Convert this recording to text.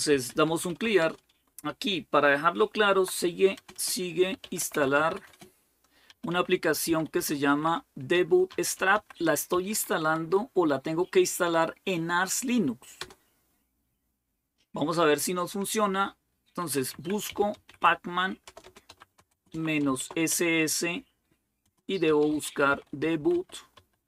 Entonces damos un clear. Aquí para dejarlo claro sigue instalar una aplicación que se llama Debootstrap. La estoy instalando o la tengo que instalar en Arch Linux. Vamos a ver si nos funciona. Entonces busco pacman-ss y debo buscar deboot